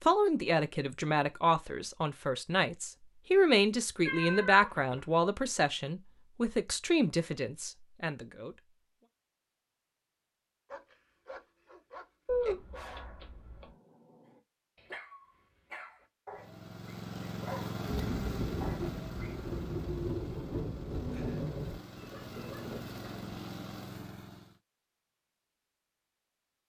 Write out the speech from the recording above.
Following the etiquette of dramatic authors on first nights, he remained discreetly in the background while the procession, with extreme diffidence, and the goat,